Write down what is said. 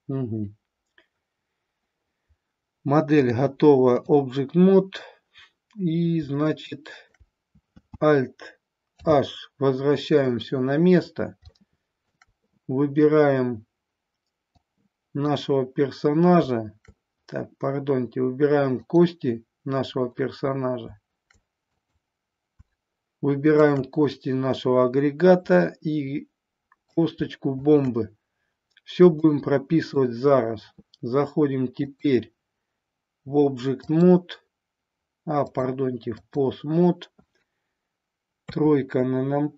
Угу. Модель готова, Object Mode. И значит Alt-H. Возвращаем все на место. Выбираем нашего персонажа. Так, пардоньте, выбираем кости нашего персонажа. Выбираем кости нашего агрегата и косточку бомбы. Все будем прописывать зараз. Заходим теперь в Object Mode. В Pose Mode. Тройка на